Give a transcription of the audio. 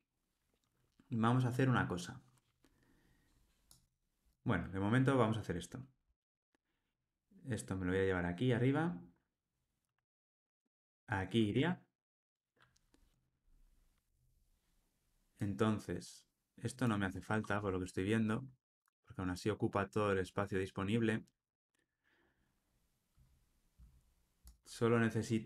Vamos a hacer una cosa. Bueno, de momento vamos a hacer esto. Esto me lo voy a llevar aquí arriba. Aquí iría. Entonces, esto no me hace falta por lo que estoy viendo, porque aún así ocupa todo el espacio disponible. Solo necesito